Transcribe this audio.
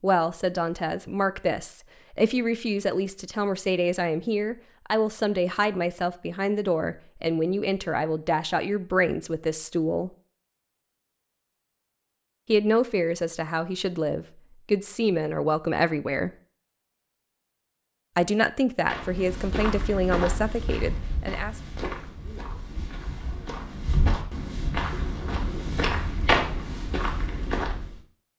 "Well," said Dantès, "mark this. If you refuse at least to tell Mercédès I am here, I will some day hide myself behind the door, and when you enter I will dash out your brains with this stool." He had no fears as to how he should live. Good seamen are welcome everywhere. "I do not think that, for he has complained of feeling almost suffocated, and asked..."